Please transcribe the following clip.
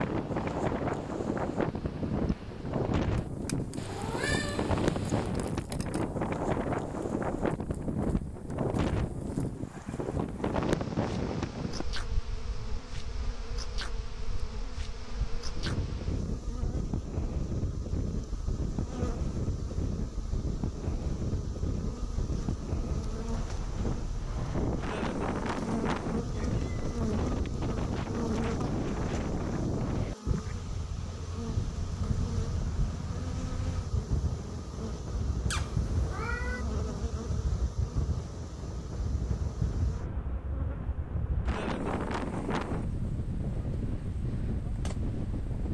(no speech)